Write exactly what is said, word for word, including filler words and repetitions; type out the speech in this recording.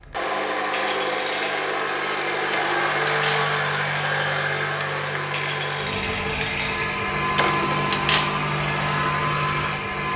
(no speech)